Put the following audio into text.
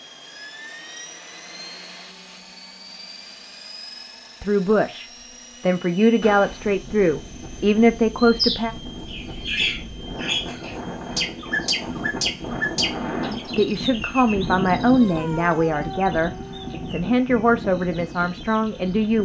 through bush, than for you to gallop straight through, even if they close to pass. That you should call me by my own name now we are together. Then hand your horse over to Miss Armstrong, and do you